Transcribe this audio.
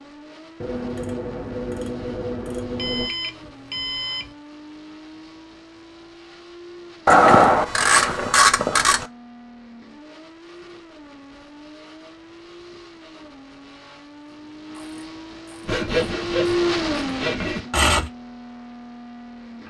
(no speech)